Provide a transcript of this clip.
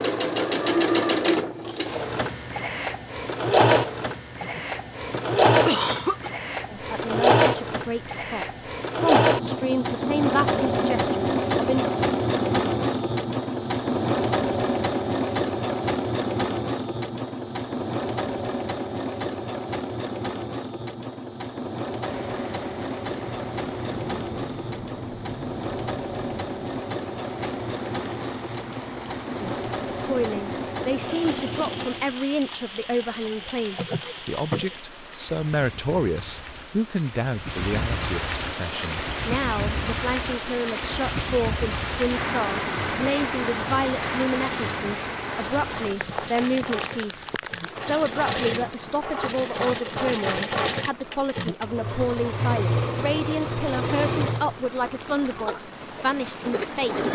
Great spot. From it streamed the same Vatican suggestions have been... Coiling. They seem to drop from every inch of the overhanging plains. The object so meritorious. Who can doubt the reality of its professions? Now the flanking pyramids shot forth into twin stars, blazing with violet luminescences. Abruptly, their movement ceased. So abruptly that the stoppage of all the ordered turmoil had the quality of an appalling silence. Radiant pillar hurtled upward like a thunderbolt, vanished in space.